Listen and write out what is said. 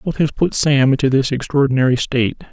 What has put Sam into this extraordinary state?